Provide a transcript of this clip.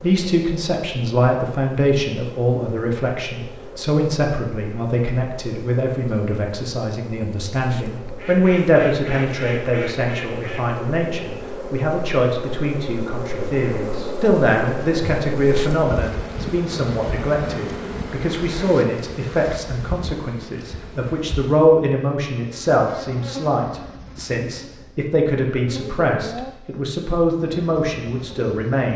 These two conceptions lie at the foundation of all other reflection. So inseparably are they connected with every mode of exercising the understanding. When we endeavour to penetrate their essential and final nature, we have a choice between two contrary theories. Till now, this category of phenomena has been somewhat neglected, because we saw in it effects and consequences of which the role in emotion itself seems slight, since, if they could have been suppressed, it was supposed that emotion would still remain.